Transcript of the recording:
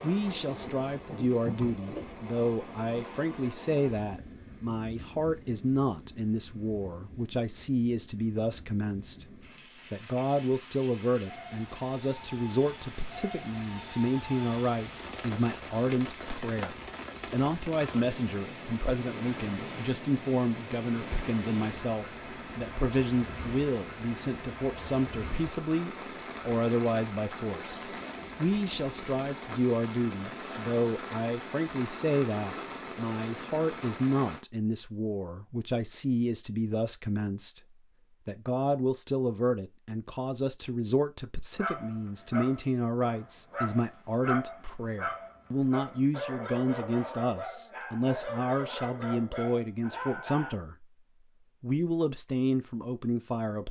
We shall strive to do our duty, though I frankly say that my heart is not in this war, which I see is to be thus commenced, that God will still avert it, and cause us to resort to pacific means to maintain our rights, is my ardent prayer." An authorized messenger from President Lincoln just informed Governor Pickens and myself that provisions will be sent to Fort Sumter peaceably or otherwise by force. We shall strive to do our duty, though I frankly say that my heart is not in this war, which I see is to be thus commenced, that God will still avert it, and cause us to resort to pacific means to maintain our rights, is my ardent prayer. You will not use your guns against us, unless ours shall be employed against Fort Sumter. We will abstain from opening fire upon